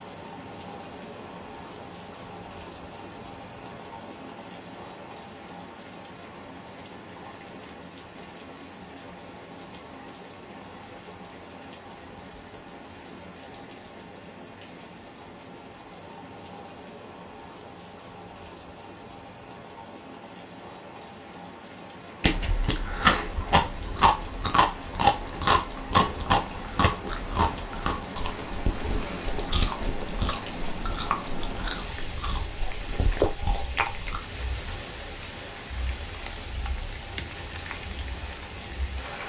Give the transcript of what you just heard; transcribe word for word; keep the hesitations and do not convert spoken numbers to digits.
(no speech)